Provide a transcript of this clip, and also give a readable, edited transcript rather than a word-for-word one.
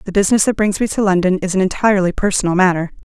The business that brings me to London is an entirely personal matter.